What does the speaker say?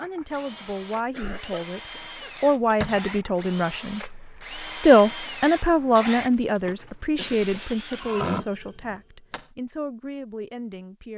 unintelligible why he had told it, or why it had to be told in Russian. Still, Anna Pávlovna and the others appreciated Prince Hippolyte's social tact in so agreeably ending Pierre